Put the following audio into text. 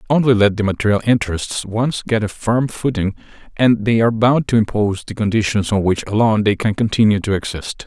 Only let the material interests once get a firm footing, and they are bound to impose the conditions on which alone they can continue to exist.